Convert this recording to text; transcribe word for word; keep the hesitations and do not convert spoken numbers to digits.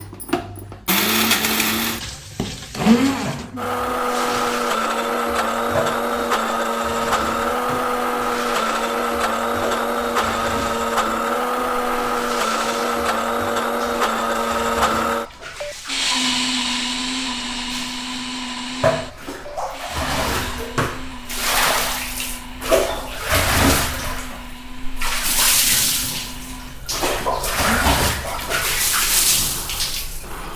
(no speech)